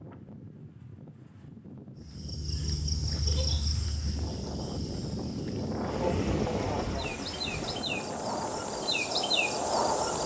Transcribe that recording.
(no speech)